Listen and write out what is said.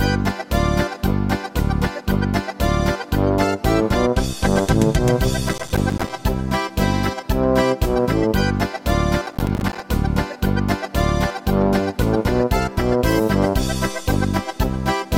(no speech)